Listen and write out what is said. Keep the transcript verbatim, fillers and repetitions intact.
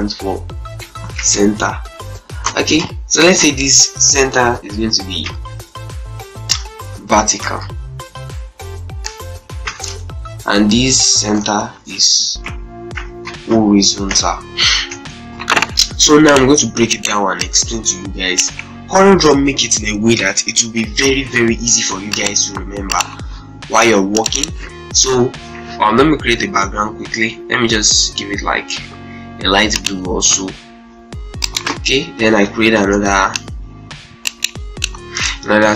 for center. Okay, so let's say this center is going to be vertical and this center is horizontal. So now I'm going to break it down and explain to you guys. CorelDRAW make it in a way that it will be very very easy for you guys to remember while you're working. So um, let me create a background quickly. Let me just give it like a light blue also. Okay, then I create another another